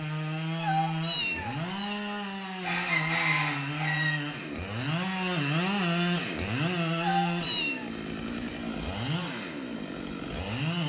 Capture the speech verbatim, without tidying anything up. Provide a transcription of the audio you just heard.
(no speech)